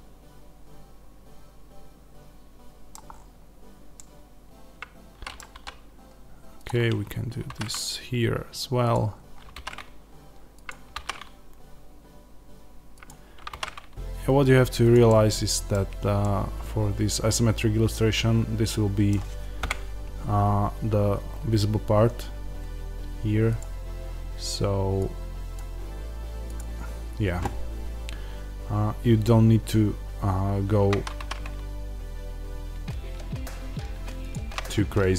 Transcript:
Okay, we can do this here as well. And what you have to realize is that for this isometric illustration, this will be the visible part here. So yeah, you don't need to go too crazy.